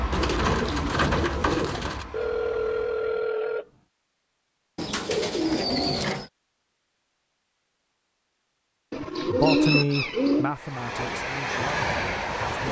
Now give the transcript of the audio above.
Botany, mathematics, and